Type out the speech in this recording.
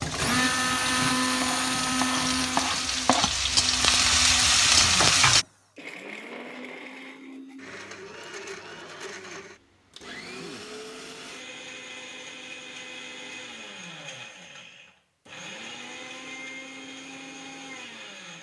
(no speech)